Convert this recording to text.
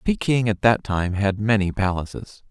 Peking at that time had many palaces.